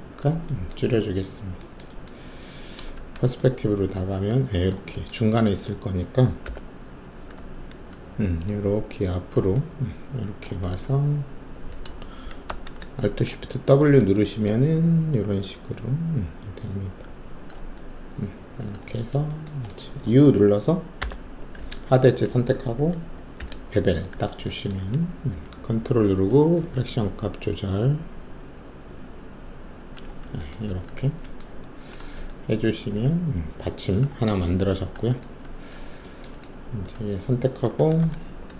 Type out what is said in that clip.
약간 줄여주겠습니다. 퍼스펙티브로 나가면 이렇게 중간에 있을 거니까 이렇게 앞으로 이렇게 와서 Alt Shift W 누르시면은 이런 식으로 됩니다. 이렇게 해서 U 눌러서 하드 엣지 선택하고 베벨 딱 주시면 컨트롤 누르고 프랙션 값 조절 이렇게 해주시면 받침 하나 만들어졌고요. 이제 선택하고